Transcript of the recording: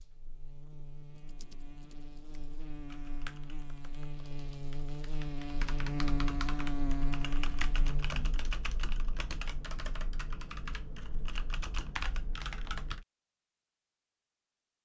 (no speech)